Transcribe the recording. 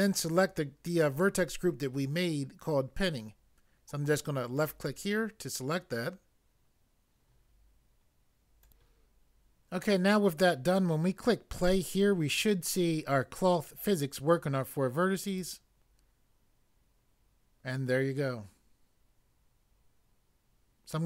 and select the vertex group that we made called pinning. So I'm just going to left click here to select that. Okay, now with that done, when we click play here, we should see our cloth physics work on our 4 vertices. And there you go.